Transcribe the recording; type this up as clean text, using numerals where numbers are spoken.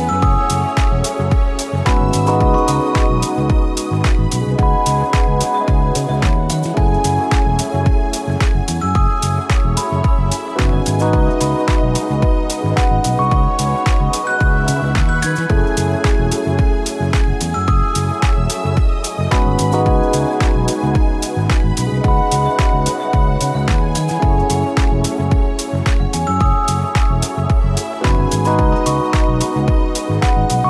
(no speech)